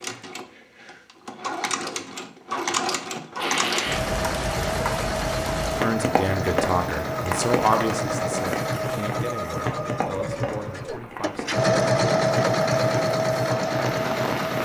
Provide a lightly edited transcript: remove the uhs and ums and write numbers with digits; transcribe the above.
Vern's a damn good talker. It's so obviously sincere. I can't get anywhere.